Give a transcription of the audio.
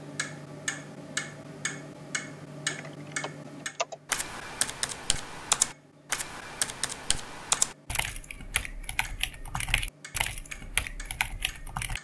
(no speech)